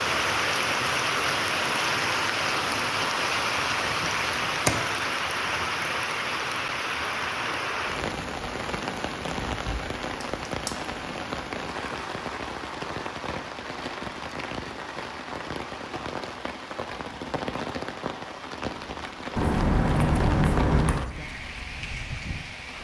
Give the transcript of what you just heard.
(no speech)